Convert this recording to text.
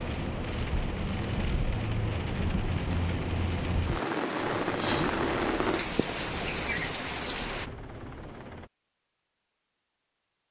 (no speech)